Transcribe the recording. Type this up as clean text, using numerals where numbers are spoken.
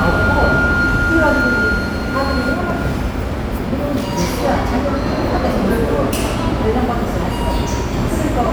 (no speech)